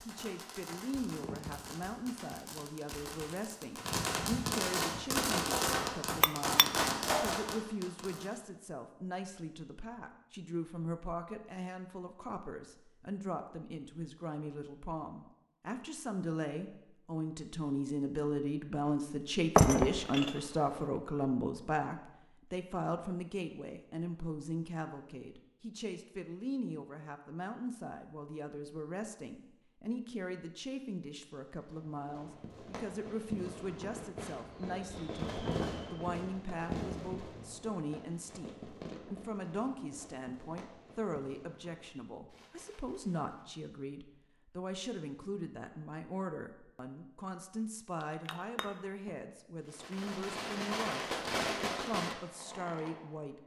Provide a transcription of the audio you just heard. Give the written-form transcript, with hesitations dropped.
He chased Fidolini over half the mountainside while the others were resting. He carried the chimpanzee kept in mind because it refused to adjust itself nicely to the pack. She drew from her pocket a handful of coppers and dropped them into his grimy little palm. After some delay, owing to Tony's inability to balance the chafing dish on Cristoforo Colombo's back, they filed from the gateway, an imposing cavalcade. He chased Fidolini over half the mountainside while the others were resting, and he carried the chafing dish for a couple of miles because it refused to adjust itself nicely to it. The winding path was both stony and steep, and from a donkey's standpoint, thoroughly objectionable. I suppose not, she agreed, though I should have included that in my order. Constance spied high above their heads, where the stream burst from the north, a clump of starry white